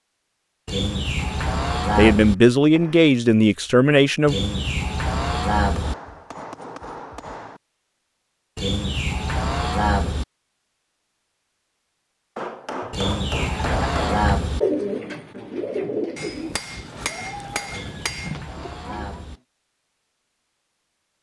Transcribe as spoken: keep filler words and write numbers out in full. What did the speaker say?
They had been busily engaged in the extermination of Lab. Lab. Lab.